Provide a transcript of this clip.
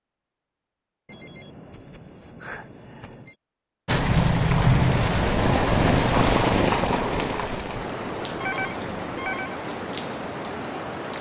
(no speech)